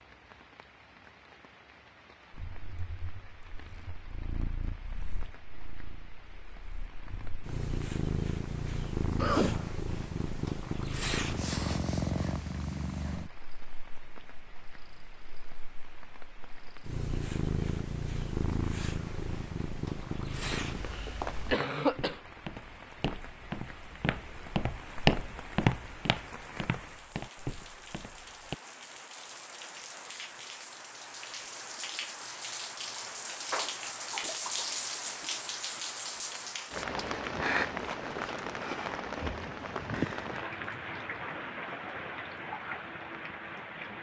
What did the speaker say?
(no speech)